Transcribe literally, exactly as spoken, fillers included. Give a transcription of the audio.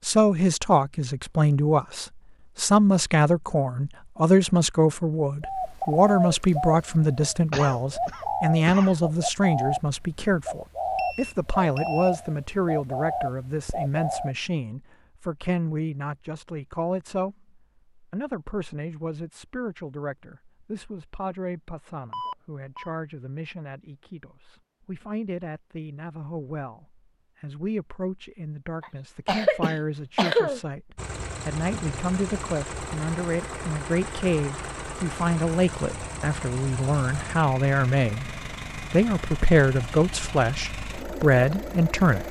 So his talk is explained to us. Some must gather corn, others must go for wood, water must be brought from the distant wells, and the animals of the strangers must be cared for. If the pilot was the material director of this immense machine, for can we not justly call it so? Another personage was its spiritual director. This was Padre Passanha, who had charge of the mission at Iquitos. We find it at the Navajo Well. As we approach in the darkness, the campfire is a cheerful sight. At night we come to the cliff, and under it, in a great cave, we find a lakelet, after we learn how they are made. They are prepared of goat's flesh, bread, and turnip.